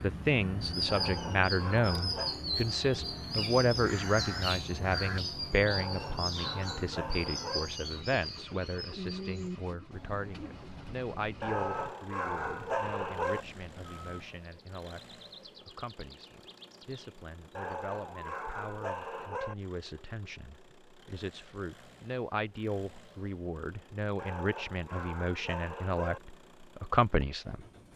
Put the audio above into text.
The things, the subject matter known, consist of whatever is recognized as having a bearing upon the anticipated course of events, whether assisting or retarding it. No ideal reward, no enrichment of emotion and intellect accompanies them. Discipline, or development of power of continuous attention, is its fruit. No ideal reward, no enrichment of emotion and intellect accompanies them.